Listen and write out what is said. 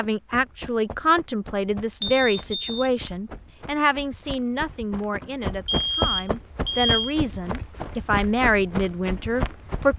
having actually contemplated this very situation, and having seen nothing more in it at the time than a reason, if I married Midwinter, for